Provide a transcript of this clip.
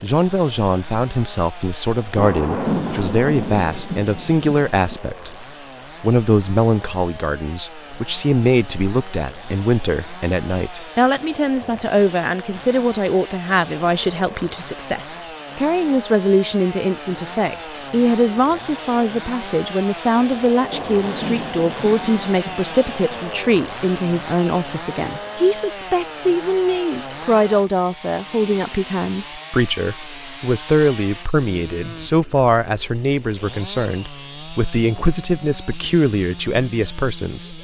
Jean Valjean found himself in a sort of garden which was very vast and of singular aspect, one of those melancholy gardens which seem made to be looked at in winter and at night. Now let me turn this matter over and consider what I ought to have if I should help you to success. Carrying this resolution into instant effect, he had advanced as far as the passage when the sound of the latchkey in the street door caused him to make a precipitate retreat into his own office again. "He suspects even me!" cried old Arthur, holding up his hands. Preacher, who was thoroughly permeated, so far as her neighbors were concerned, with the inquisitiveness peculiar to envious persons,